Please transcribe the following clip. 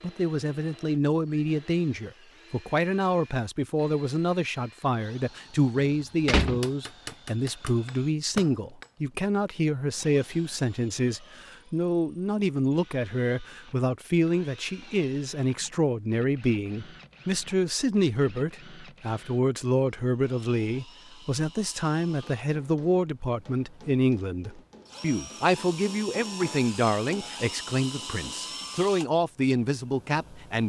but there was evidently no immediate danger, for quite an hour passed before there was another shot fired to raise the echoes, and this proved to be single. You cannot hear her say a few sentences, no, not even look at her, without feeling that she is an extraordinary being. Mr. Sidney Herbert, afterwards Lord Herbert of Lea, was at this time at the head of the War Department in England. "I forgive you everything, darling," exclaimed the prince, throwing off the invisible cap and